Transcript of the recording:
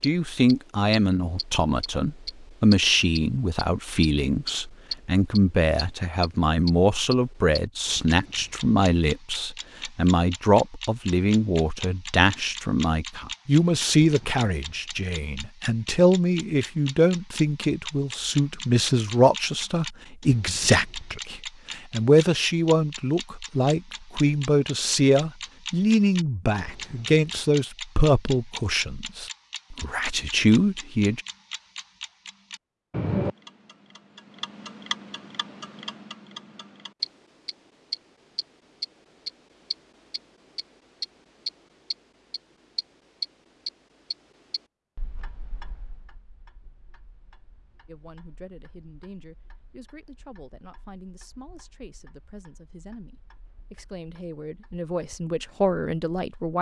Do you think I am an automaton, a machine without feelings, and can bear to have my morsel of bread snatched from my lips, and my drop of living water dashed from my cup? You must see the carriage, Jane, and tell me if you don't think it will suit Mrs. Rochester exactly, and whether she won't look like Queen Boadicea leaning back against those purple cushions. Gratitude, he had... Of one who dreaded a hidden danger, he was greatly troubled at not finding the smallest trace of the presence of his enemy, exclaimed Hayward, in a voice in which horror and delight were